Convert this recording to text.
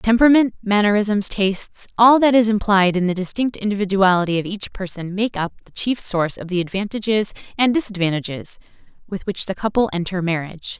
Temperament, mannerisms, tastes, all that is implied in the distinct individuality of each person make up the chief source of the advantages and disadvantages with which the couple enter marriage.